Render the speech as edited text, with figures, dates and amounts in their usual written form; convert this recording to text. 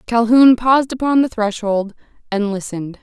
Calhoun paused upon the threshold and listened.